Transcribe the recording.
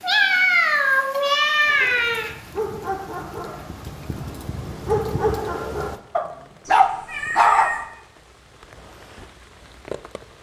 (no speech)